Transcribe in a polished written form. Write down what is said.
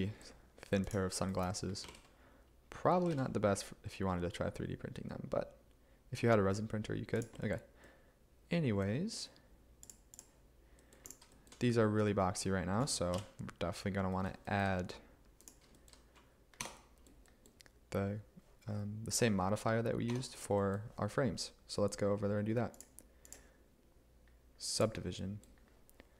thin pair of sunglasses. Probably not the best if you wanted to try 3D printing them, but if you had a resin printer, you could. Okay. Anyways, these are really boxy right now, so we're definitely going to want to add the same modifier that we used for our frames. So let's go over there and do that. Subdivision.